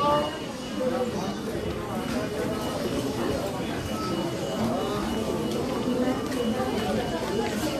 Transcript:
(no speech)